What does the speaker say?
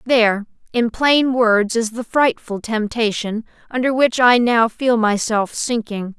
There, in plain words, is the frightful temptation under which I now feel myself sinking.